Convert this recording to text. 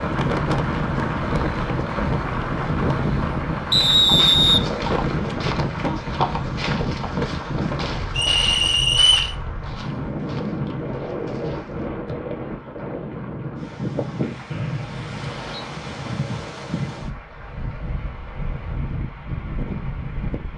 (no speech)